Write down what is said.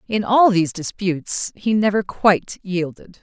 In all these disputes, he never quite yielded.